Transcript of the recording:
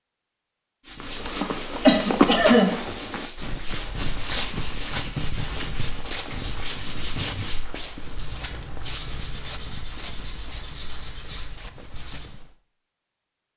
(no speech)